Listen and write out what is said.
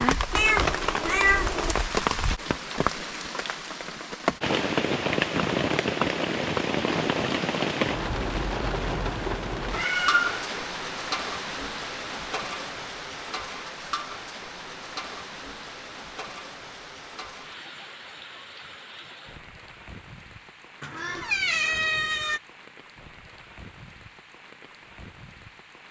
(no speech)